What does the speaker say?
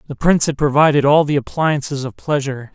The prince had provided all the appliances of pleasure,